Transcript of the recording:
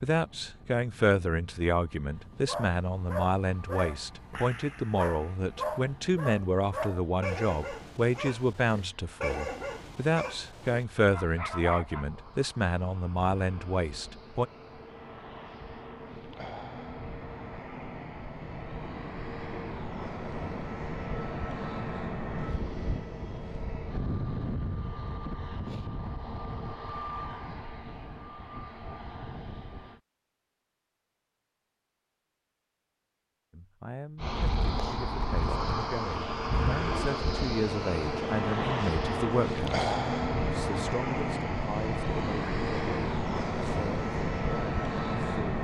Without going further into the argument, this man on the Mile End Waste pointed the moral that when two men were after the one job, wages were bound to fall. Without going further into the argument, this man on the Mile End Waste I am tempted to give the case from the going. I am 32 years of age and an inmate of the workhouse. It's the strongest and highest emotion of the world.